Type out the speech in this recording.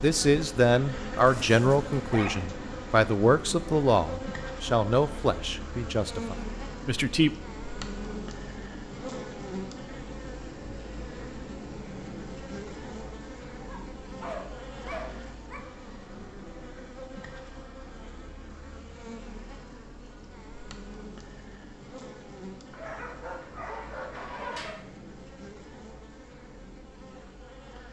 This is, then, our general conclusion. By the works of the law shall no flesh be justified. Mr. T.